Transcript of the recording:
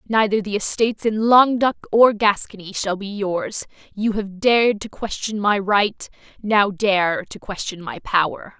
Neither the estates in Languedoc or Gascony shall be yours. You have dared to question my right, now dare to question my power.